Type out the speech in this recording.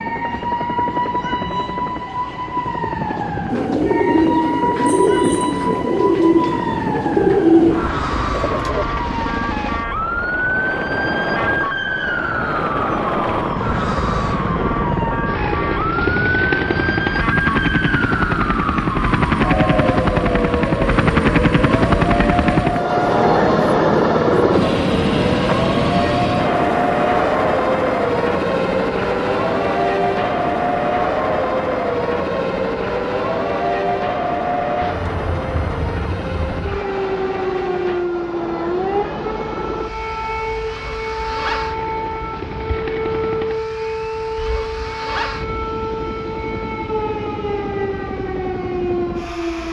(no speech)